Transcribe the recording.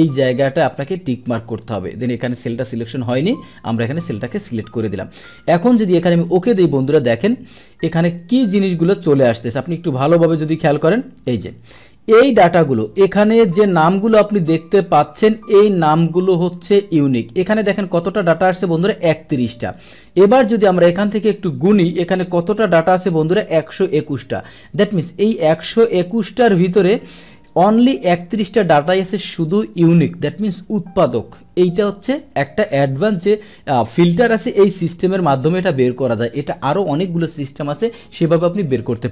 এই জায়গাটা আপনাকে টিক মার্ক করতে হবে। দেন এখানে সেলটা সিলেকশন হয়নি, আমরা এখানে সেলটাকে সিলেক্ট করে দিলাম। এখন যদি এখানে আমি ওকে দিই বন্ধুরা, দেখেন এখানে কি জিনিসগুলো চলে আসতেছে, আপনি একটু ভালোভাবে যদি খেয়াল করেন, এই যে এই ডাটাগুলো, এখানে যে নামগুলো আপনি দেখতে পাচ্ছেন এই নামগুলো হচ্ছে ইউনিক। এখানে দেখেন কতটা ডাটা আসছে বন্ধুরা, 31টা। এবার যদি আমরা এখান থেকে একটু গুনি, এখানে কতটা ডাটা আছে বন্ধুরা, 121টা। দ্যাট মিনস এই 121টার ভিতরে অনলি 31টা ডাটাই আছে শুধু ইউনিক, দ্যাট মিনস উৎপাদক। এইটা হচ্ছে একটা অ্যাডভান্স যে ফিল্টার আছে এই সিস্টেমের মাধ্যমে এটা বের করা যায়। এটা আরও অনেকগুলো সিস্টেম আছে, সেভাবে আপনি বের করতে